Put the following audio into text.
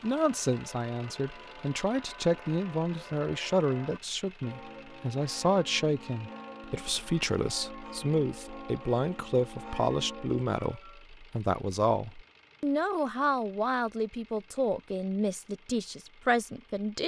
"Nonsense," I answered, and tried to check the involuntary shuddering that shook me, as I saw it shaking. It was featureless, smooth, a blind cliff of polished blue metal, and that was all. "You know how wildly people talk in Miss Letitia's present condition?"